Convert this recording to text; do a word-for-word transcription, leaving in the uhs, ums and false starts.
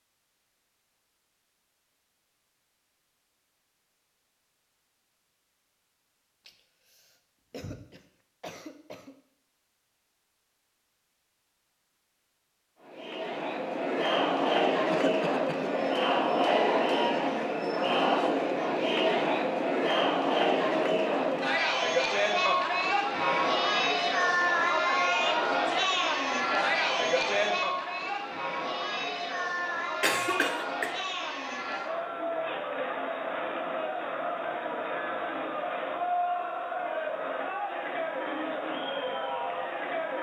(no speech)